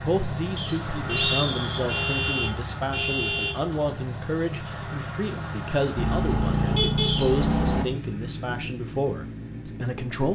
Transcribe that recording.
Both these two peoples found themselves thinking in this fashion with an unwonted courage and freedom because the other one had been disposed to think in this fashion before. And a control